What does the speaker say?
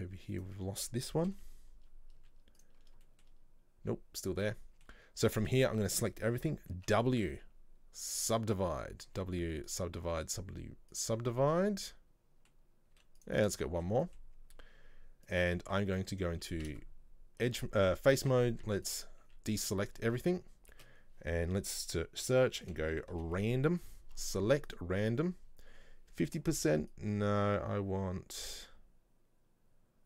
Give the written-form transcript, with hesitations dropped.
Over here we've lost this one. Nope, still there. So from here I'm going to select everything. W, subdivide. W, subdivide, subdivide. And let's get one more. And I'm going to go into edge face mode. Let's deselect everything. And let's search and go random. Select random. 50%. No, I want